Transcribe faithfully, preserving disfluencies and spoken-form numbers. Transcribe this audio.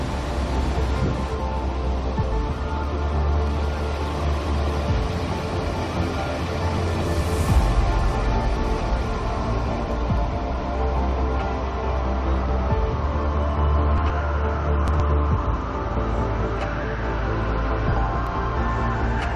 (no speech)